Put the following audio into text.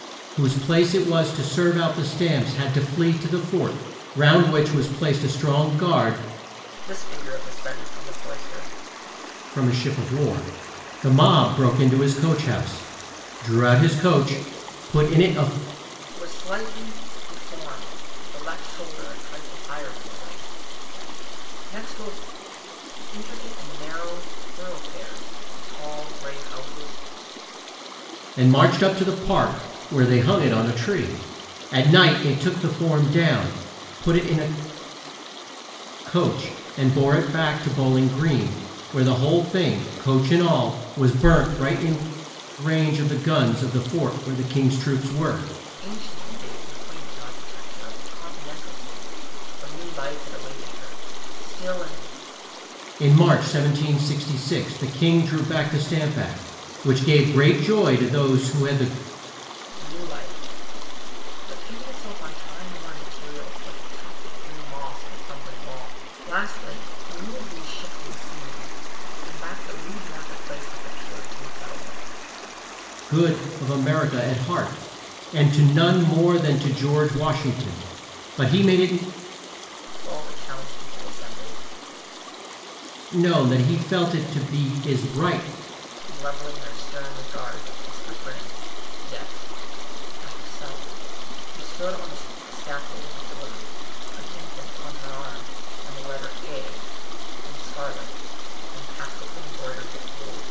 whose place it was to serve out the stamps, had to flee to the fort, round which was placed a strong guard. This figure of descended from the cloister. From a ship of war. The mob broke into his coach house, drew out his coach, put in it a... was slightly deformed, the left shoulder a trifle higher than the right. Next goes intricate and narrow thoroughfares, tall gray houses. And marched up to the park, where they hung it on a tree. At night they took the form down, put it in a coach, and bore it back to Bowling Green, where the whole thing, coach and all, was burnt right in range of the guns of the fort where the king's troops were. Ancient days of quaint architecture of the continental state, of new life that awaited her. Still in March 1766, the king drew back the Stamp Act, which gave great joy to those who had the new life. But keep yourself on trying to learn materials like the top of green moss and crumbling wall. Lastly, remove these shifting scenes, and back the rude marketplace of the Puritan settlement. Good of America at heart, and to none more than to George Washington. But he made it all the townspeople assembled known that he felt it to be his right, leveling their stern regard against the friend, death, and herself. He stood on the scaffold of the woman, an infant on her arm, and the letter A in scarlet, and half of embroidered with gold.